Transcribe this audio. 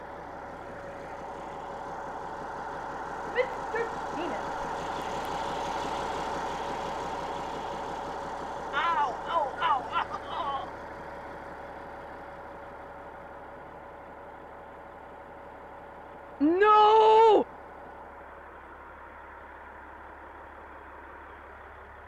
Mr. Penis. Ow, ow, ow, ow, ow. No!